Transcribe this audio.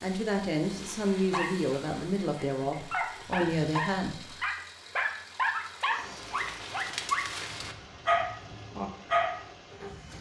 and to that end some use a wheel about the middle of their rock or near their hand.